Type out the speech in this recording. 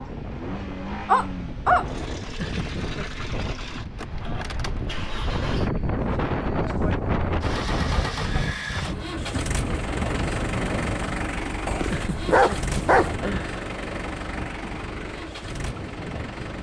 Oh! Oh!